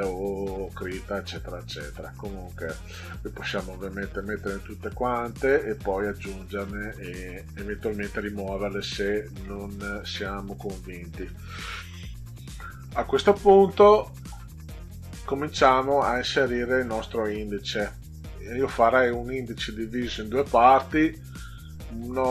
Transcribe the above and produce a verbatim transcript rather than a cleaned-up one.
o Krita eccetera eccetera. Comunque poi possiamo ovviamente metterne tutte quante e poi aggiungerne e eventualmente rimuoverle se non siamo convinti. A questo punto cominciamo a inserire il nostro indice. Io farei un indice diviso in due parti, uno